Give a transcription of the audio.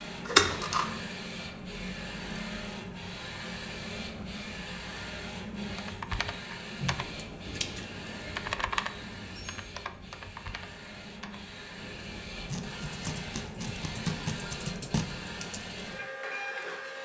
(no speech)